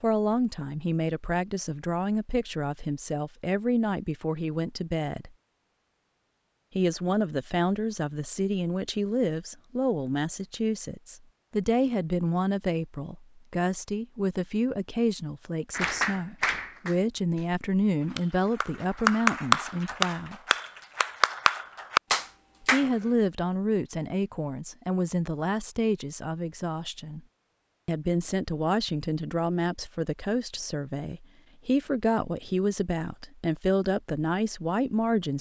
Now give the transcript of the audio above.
For a long time he made a practice of drawing a picture of himself every night before he went to bed. He is one of the founders of the city in which he lives, Lowell, Massachusetts. The day had been one of April, gusty, with a few occasional flakes of snow, which in the afternoon enveloped the upper mountains in cloud. He had lived on roots and acorns, and was in the last stages of exhaustion. He had been sent to Washington to draw maps for the Coast Survey. He forgot what he was about, and filled up the nice white margins